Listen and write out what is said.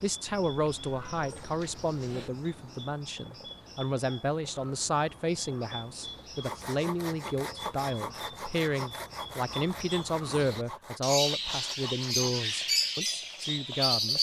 This tower rose to a height corresponding with the roof of the mansion, and was embellished on the side facing the house with a flamingly gilt dial, peering like an impudent observer at all that passed within doors. Once through the garden,